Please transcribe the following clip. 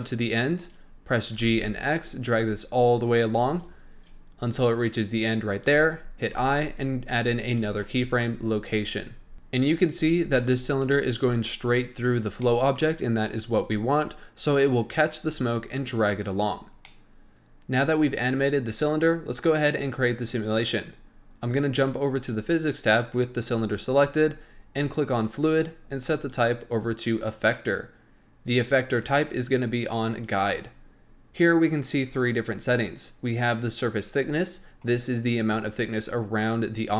to the end, press G and X, drag this all the way along until it reaches the end right there, hit I and add in another keyframe, location. And you can see that this cylinder is going straight through the flow object, and that is what we want, so it will catch the smoke and drag it along. Now that we've animated the cylinder, let's go ahead and create the simulation. I'm going to jump over to the physics tab with the cylinder selected and click on fluid and set the type over to effector. The effector type is going to be on guide. Here we can see 3 different settings. We have the surface thickness. This is the amount of thickness around the